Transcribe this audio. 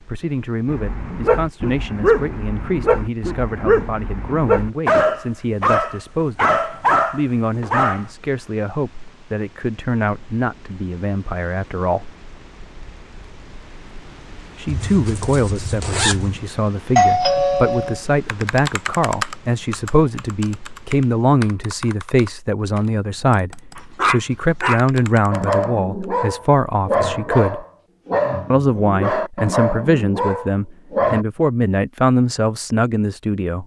Proceeding to remove it, his consternation has greatly increased when he discovered how the body had grown in weight since he had thus disposed of it, leaving on his mind scarcely a hope that it could turn out not to be a vampire after all. She too recoiled a step or two when she saw the figure, but with the sight of the back of Carl, as she supposed it to be, came the longing to see the face that was on the other side, so she crept round and round by the wall as far off as she could. Bottles of wine and some provisions with them, and before midnight found themselves snug in the studio.